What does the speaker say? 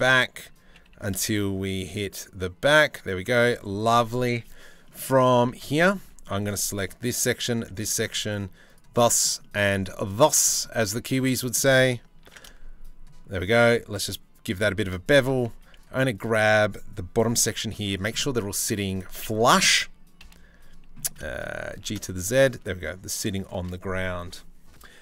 back until we hit the back. There we go. Lovely. From here, I'm going to select this section, thus, and thus, as the Kiwis would say. There we go. Let's just give that a bit of a bevel. I'm going to grab the bottom section here. Make sure they're all sitting flush. G to the Z. There we go. They're sitting on the ground.